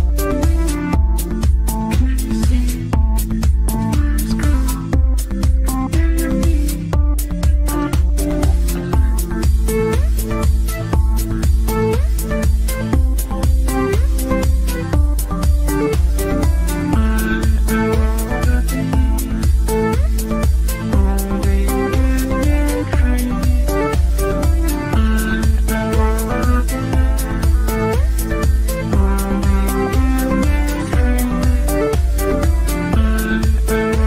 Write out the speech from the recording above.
(no speech)